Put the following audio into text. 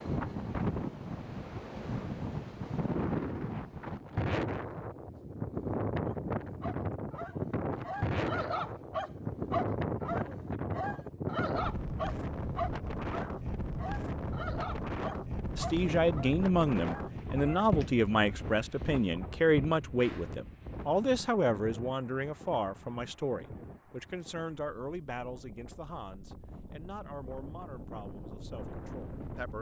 prestige I had gained among them, and the novelty of my expressed opinion carried much weight with them. All this, however, is wandering afar from my story, which concerns our early battles against the Hans, and not our more modern problems of self-control. Pepper